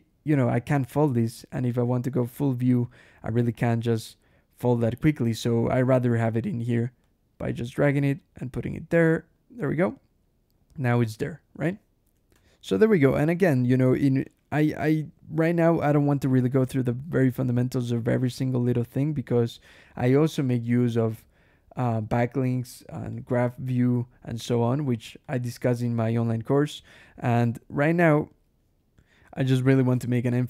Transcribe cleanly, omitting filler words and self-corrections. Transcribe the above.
you know, I can't fold this, and if I want to go full view, I really can't just fold that quickly. So I rather have it in here by just dragging it and putting it there. There we go. Now it's there, right? So there we go. And again, you know, right now I don't want to really go through the very fundamentals of every single little thing, because I also make use of backlinks and graph view and so on, which I discuss in my online course. And right now I just really want to make an